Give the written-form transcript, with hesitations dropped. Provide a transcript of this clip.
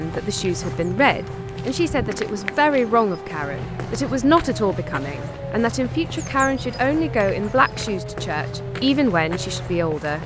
that the shoes had been red, and she said that it was very wrong of Karen, that it was not at all becoming, and that in future Karen should only go in black shoes to church, even when she should be older.